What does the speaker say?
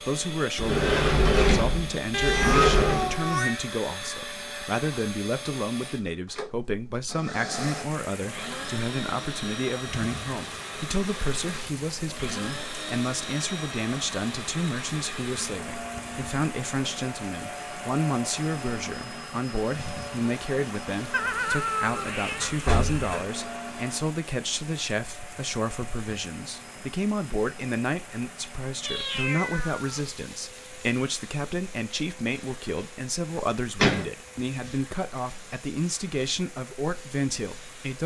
Those who were ashore with him resolved him to enter in the ship and determined him to go also, rather than be left alone with the natives, hoping, by some accident or other, to have an opportunity of returning home. He told the purser he was his prisoner, and must answer the damage done to 2 merchants who were slaving. They found a French gentleman, one Monsieur Berger, on board, whom they carried with them, took out about $2,000, and sold the catch to the chef ashore for provisions. They came on board in the night and surprised her, though not without resistance, in which the captain and chief mate were killed and several others wounded. And he had been cut off at the instigation of Ort Van Til, a